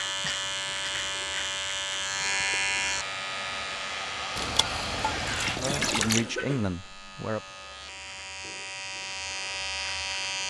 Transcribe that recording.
Even reach England, where